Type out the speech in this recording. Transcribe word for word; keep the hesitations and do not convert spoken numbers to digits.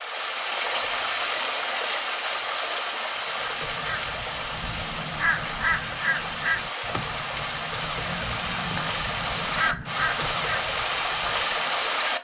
(no speech)